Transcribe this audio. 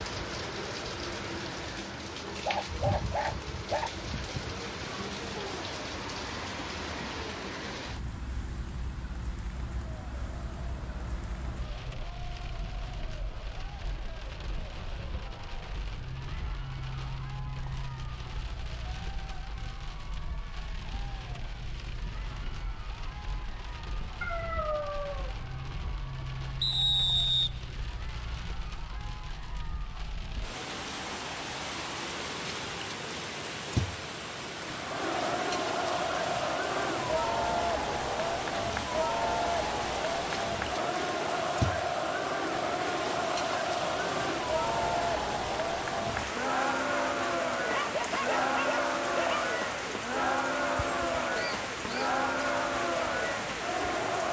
(no speech)